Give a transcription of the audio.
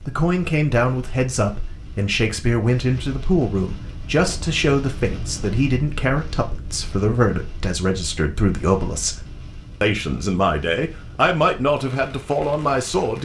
The coin came down with heads up, and Shakespeare went into the pool room just to show the fates that he didn't care a tuppence for the verdict as registered through the obelus. In my day, I might not have had to fall on my sword